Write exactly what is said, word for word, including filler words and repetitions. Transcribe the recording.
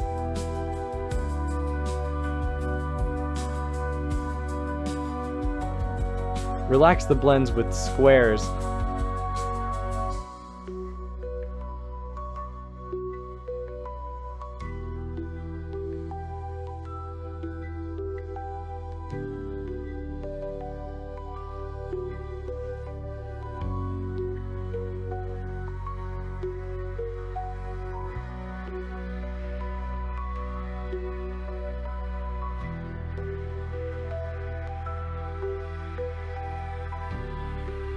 Relax the blends with squares.